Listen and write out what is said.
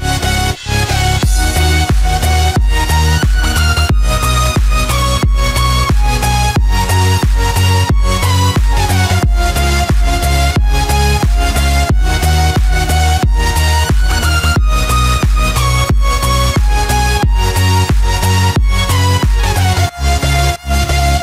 (no speech)